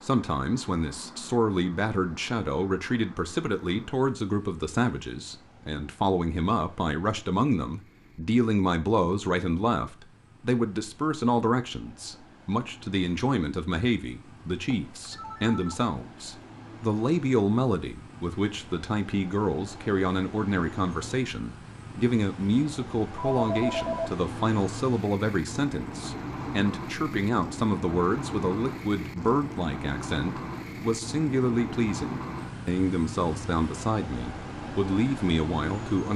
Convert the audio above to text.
Sometimes, when this sorely battered shadow retreated precipitately towards a group of the savages, and following him up I rushed among them, dealing my blows right and left, they would disperse in all directions, much to the enjoyment of Mehavi, the chiefs, and themselves. The labial melody with which the Typee girls carry on an ordinary conversation, giving a musical prolongation to the final syllable of every sentence, and chirping out some of the words with a liquid, bird-like accent, was singularly pleasing. Laying themselves down beside me, would leave me a while to